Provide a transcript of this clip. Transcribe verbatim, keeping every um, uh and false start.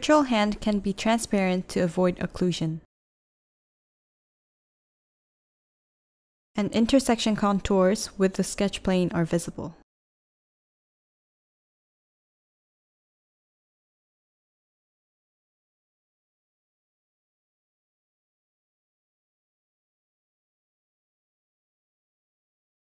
virtual hand can be transparent to avoid occlusion. And intersection contours with the sketch plane are visible.